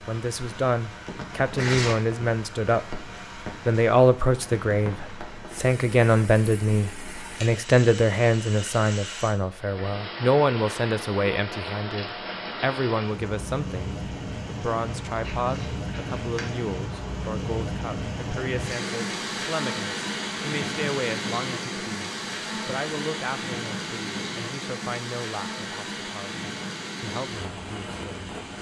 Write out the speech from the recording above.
When this was done, Captain Nemo and his men stood up. Then they all approached the grave, sank again on bended knee, and extended their hands in a sign of final farewell. No one will send us away empty-handed. Everyone will give us something. A bronze tripod, a couple of mules, or a gold cup. Aquarius answered, "Telemachus, you may stay away as long as you please, but I will look after him for you, and he shall find no lack of hospitality, and help me to do so."